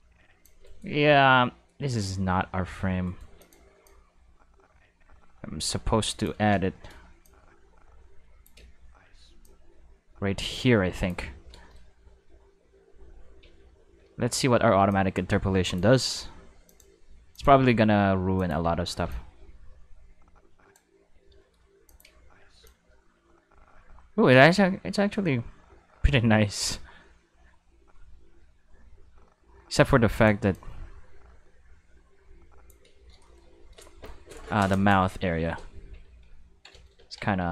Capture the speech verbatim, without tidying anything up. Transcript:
Yeah, this is not our frame. I'm supposed to add it right here, I think. Let's see what our automatic interpolation does. It's probably gonna ruin a lot of stuff. Ooh, it's actually pretty nice. Except for the fact that uh, the mouth area is kind of